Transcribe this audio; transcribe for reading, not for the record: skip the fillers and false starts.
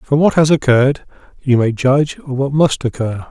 From what has occurred, you may judge what must occur.